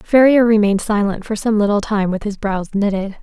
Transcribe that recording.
Ferrier remained silent for some little time with his brows knitted.